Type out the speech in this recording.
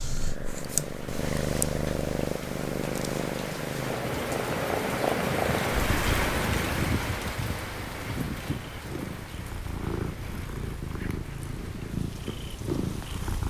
(no speech)